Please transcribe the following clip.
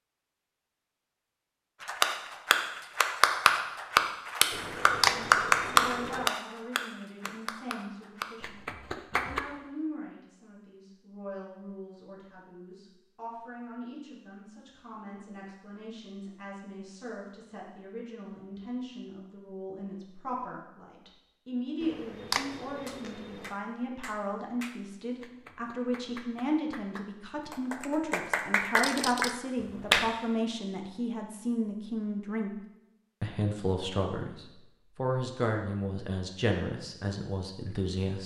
royal rules or taboos, offering on each of them such comments and explanations as may serve to set the original intention of the rule in its proper light. Immediately the king ordered him to be finely apparelled and feasted, after which he commanded him to be cut in quarters and carried about the city with a proclamation that he had seen the king drink a handful of strawberries, for his gardening was as generous as it was enthusiastic.